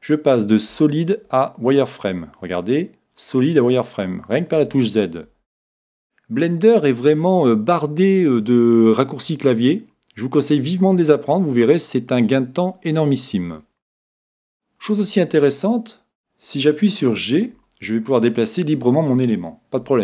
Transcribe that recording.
je passe de solide à wireframe. Regardez, solide à wireframe, rien que par la touche Z. Blender est vraiment bardé de raccourcis clavier. Je vous conseille vivement de les apprendre, vous verrez, c'est un gain de temps énormissime. Chose aussi intéressante, si j'appuie sur G, je vais pouvoir déplacer librement mon élément, pas de problème.